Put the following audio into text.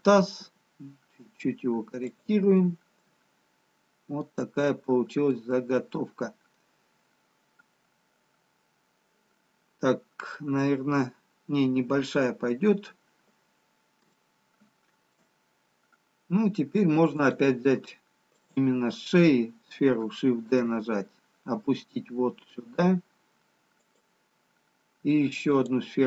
таз. Чуть его корректируем. Вот такая получилась заготовка. Так, наверное, небольшая пойдет. Ну, теперь можно опять взять именно с шеи сферу Shift-D нажать, опустить вот сюда. И еще одну сферу